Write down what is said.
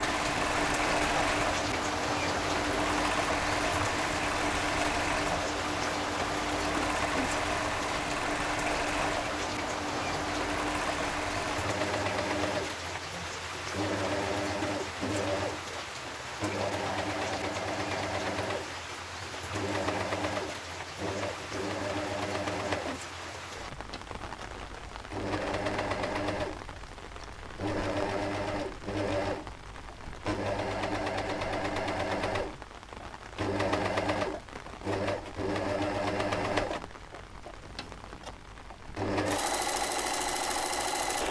(no speech)